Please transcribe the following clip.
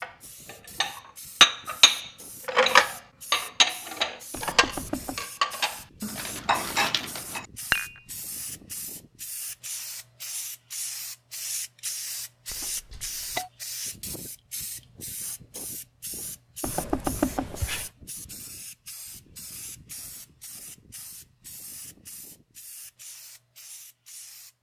(no speech)